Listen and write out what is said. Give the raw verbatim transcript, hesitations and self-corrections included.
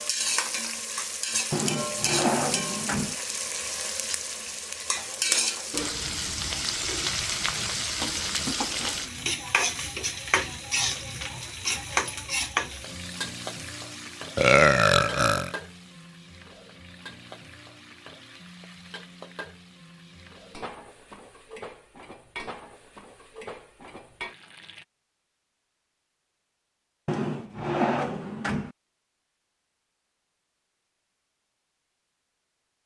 (no speech)